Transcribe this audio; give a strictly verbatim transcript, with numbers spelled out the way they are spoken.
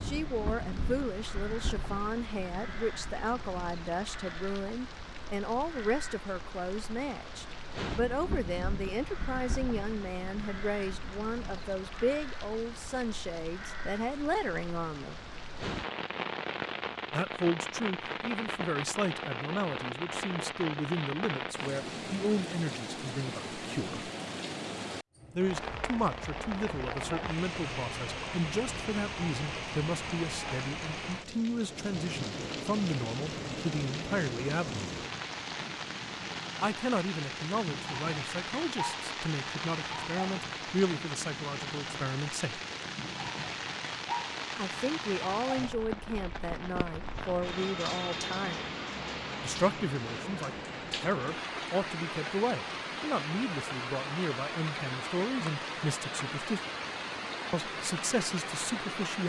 She wore a foolish little chiffon hat which the alkali dust had ruined, and all the rest of her clothes matched. But over them the enterprising young man had raised one of those big old sunshades that had lettering on them. That holds true even for very slight abnormalities, which seem still within the limits where the own energies can bring about a cure. There is too much or too little of a certain mental process, and just for that reason there must be a steady and continuous transition from the normal to the entirely abnormal. I cannot even acknowledge the right of psychologists to make hypnotic experiments merely for the psychological experiment's sake. I think we all enjoyed camp that night, for we were all tired. Destructive emotions, like terror, ought to be kept away, and not needlessly brought near by uncanny stories and mystic superstitions. Successes to superficiality